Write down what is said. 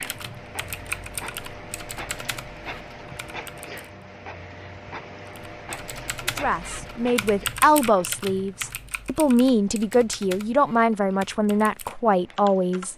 Dress made with elbow sleeves. People mean to be good to you. You don't mind very much when they're not quite, always.